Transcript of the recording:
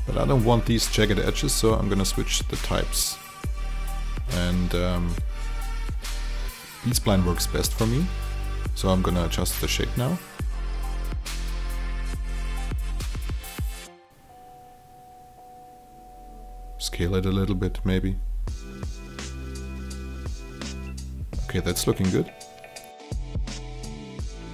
But I don't want these jagged edges, so I'm gonna switch the types. And B-spline works best for me, so I'm gonna adjust the shape now. Scale it a little bit, maybe. Okay, that's looking good.